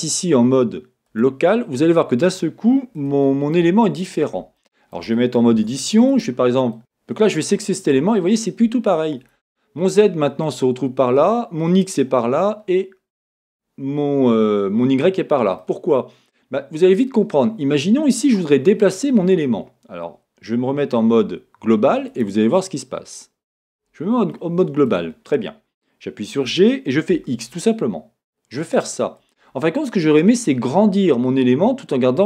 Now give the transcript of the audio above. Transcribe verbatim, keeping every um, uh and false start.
ici en mode local, vous allez voir que d'un seul coup, mon, mon élément est différent. Alors je vais mettre en mode édition, je vais par exemple... Donc là, je vais sélectionner cet élément et vous voyez, c'est plus tout pareil. Mon Z maintenant se retrouve par là, mon X est par là et mon, euh, mon Y est par là. Pourquoi? Bah, vous allez vite comprendre. Imaginons ici, je voudrais déplacer mon élément. Alors, je vais me remettre en mode global et vous allez voir ce qui se passe. Je me mets en mode global, très bien. J'appuie sur G et je fais X, tout simplement. Je vais faire ça. En fin de compte, ce que j'aurais aimé, c'est grandir mon élément tout en gardant